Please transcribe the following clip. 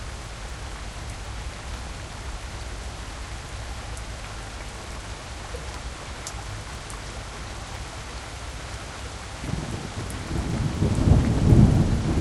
(no speech)